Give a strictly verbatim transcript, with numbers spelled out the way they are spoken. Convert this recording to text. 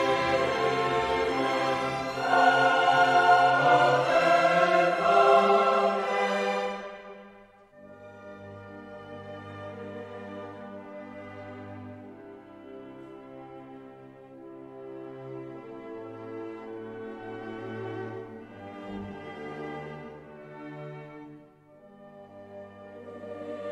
(no speech)